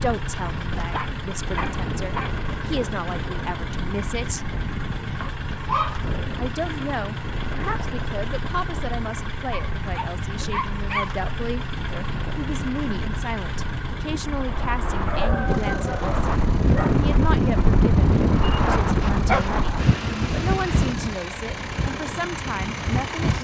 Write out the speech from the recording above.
"Don't tell him that," whispered the tempter. "He is not likely ever to miss it." "I don't know. Perhaps we could, but papa said I mustn't play it," replied Elsie, shaking her head doubtfully. He was moody and silent, occasionally casting an angry glance at Elsie, for he had not yet forgiven her the refusal to run to Nettie; but no one seemed to notice it, and for some time nothing at